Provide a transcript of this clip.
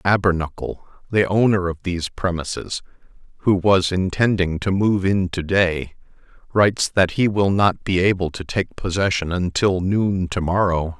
Abernuckle, the owner of these premises, who was intending to move in today, writes that he will not be able to take possession until noon tomorrow,